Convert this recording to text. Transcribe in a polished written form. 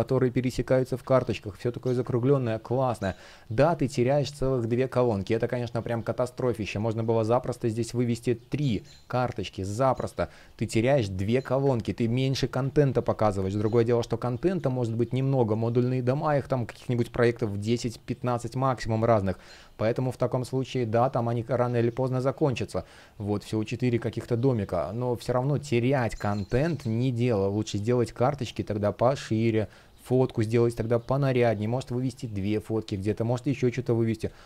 которые пересекаются в карточках, все такое закругленное, классное. Да, ты теряешь целых 2 колонки, это, конечно, прям катастрофище. Можно было запросто здесь вывести 3 карточки, запросто. Ты теряешь 2 колонки, ты меньше контента показываешь. Другое дело, что контента может быть немного, модульные дома, их там каких-нибудь проектов 10-15 максимум разных. Поэтому в таком случае, да, там они рано или поздно закончатся. Вот, всего 4 каких-то домика. Но все равно терять контент не дело. Лучше сделать карточки тогда пошире. Фотку сделать тогда понаряднее, может вывести 2 фотки где-то, может еще что-то вывести.